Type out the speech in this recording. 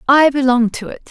I belong to it.